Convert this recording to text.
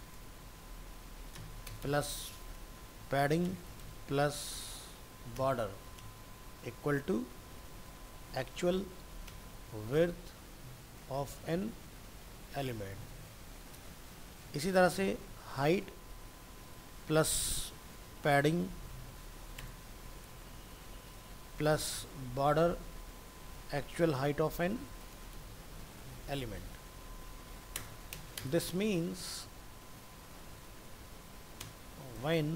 plus padding plus border equal to actual width of an element. इसी तरह से height plus padding plus border actual height of an element. This means when